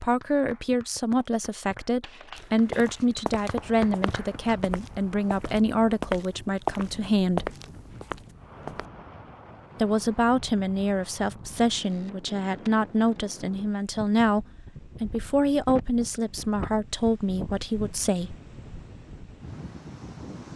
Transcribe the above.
Parker appeared somewhat less affected and urged me to dive at random into the cabin and bring up any article which might come to hand. There was about him an air of self-possession which I had not noticed in him until now, and before he opened his lips my heart told me what he would say.